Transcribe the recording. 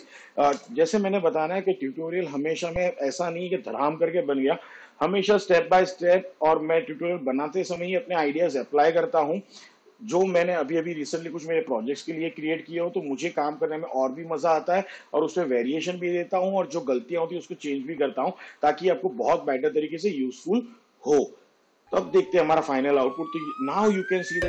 जैसे मैंने बताना है कि ट्यूटोरियल हमेशा में ऐसा नहीं कि धड़ाम करके बन गया, हमेशा स्टेप बाय स्टेप, और मैं ट्यूटोरियल बनाते समय ही अपने आइडियाज अप्लाई करता हूँ। जो मैंने अभी रिसेंटली कुछ मेरे प्रोजेक्ट्स के लिए क्रिएट किया हो तो मुझे काम करने में और भी मजा आता है, और उसमें वेरिएशन भी देता हूँ, और जो गलतियां होती है उसको चेंज भी करता हूँ ताकि आपको बहुत बेटर तरीके से यूजफुल हो। तो अब देखते हैं हमारा फाइनल आउटपुट। तो now you can see the